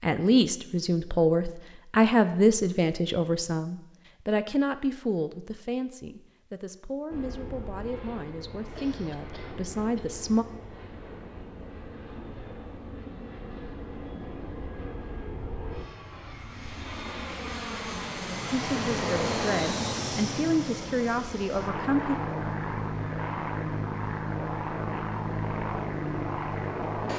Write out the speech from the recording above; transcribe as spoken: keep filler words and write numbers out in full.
At least, resumed Polwarth, I have this advantage over some, that I cannot be fooled with the fancy that this poor miserable body of mine is worth thinking of beside the small... He took his great dread, and feeling his curiosity overcome him,